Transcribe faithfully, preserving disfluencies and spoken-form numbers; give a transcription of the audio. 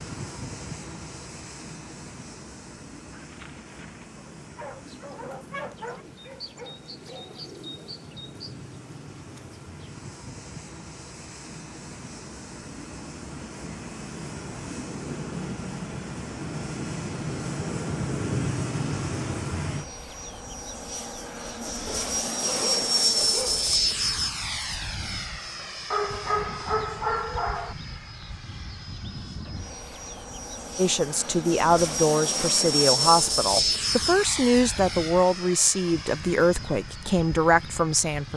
To the out-of-doors Presidio Hospital. The first news that the world received of the earthquake came direct from San Francisco.